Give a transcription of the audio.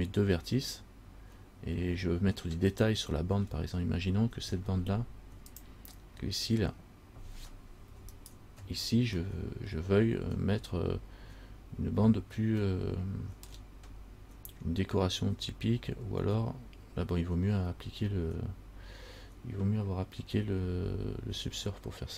J'ai 2 vertices et je veux mettre du détail sur la bande. Par exemple, imaginons que cette bande là, que ici là, ici je veuille mettre une bande plus une décoration typique, ou alors là bon, il vaut mieux appliquer le avoir appliqué le subsurf pour faire ça.